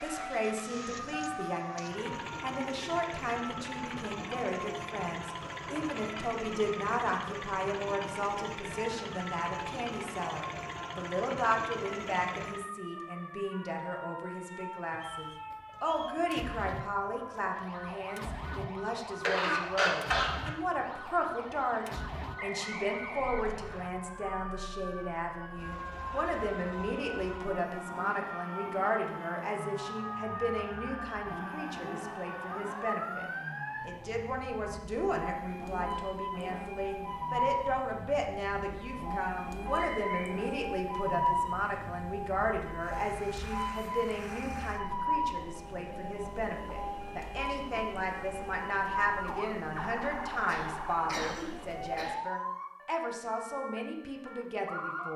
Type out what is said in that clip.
Miss Grey seemed to please the young lady, and in a short time the two became very good friends, even if Toby did not occupy a more exalted position than that of candy seller. The little doctor leaned back in his seat and beamed at her over his big glasses. "Oh, goody!" cried Polly, clapping her hands, and blushed as red as a rose. "And what a perfect arch!" And she bent forward to glance down the shaded avenue. One of them immediately put up his monocle and regarded her as if she had been a new kind of creature displayed for his benefit. "It did when he was doing it," replied Toby manfully, "but it don't a bit now that you've come." One of them immediately put up his monocle and regarded her as if she had been a new kind of creature displayed for his benefit. "But anything like this might not happen again in 100 times, Father," said Jasper. "Ever saw so many people together before?"